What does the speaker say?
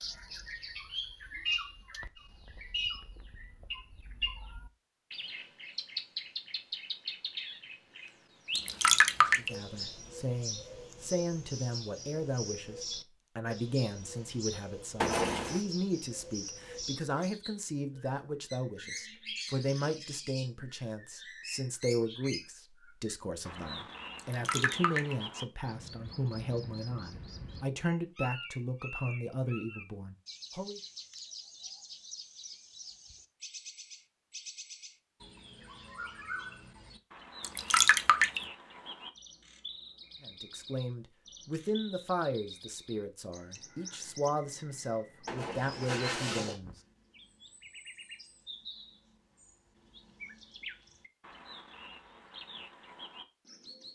Say unto them whate'er thou wishest. And I began, since he would have it so. Leave me to speak, because I have conceived that which thou wishest. For they might disdain perchance, since they were Greeks, discourse of thine. And after the two maniacs had passed on whom I held mine eye, I turned it back to look upon the other evil-born. Holy... and exclaimed, within the fires the spirits are, each swathes himself with that wherewith he burns.